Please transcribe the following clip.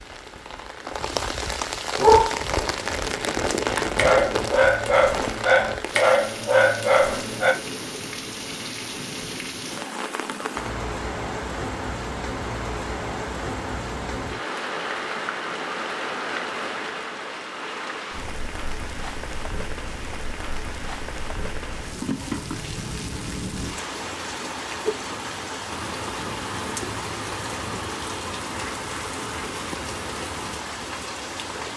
(no speech)